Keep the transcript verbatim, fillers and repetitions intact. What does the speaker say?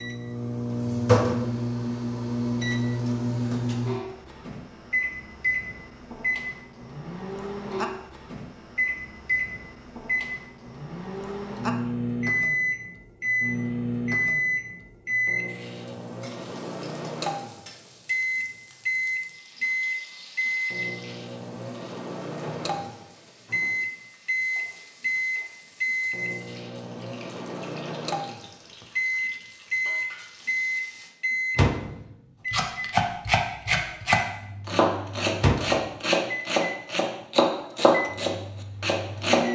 (no speech)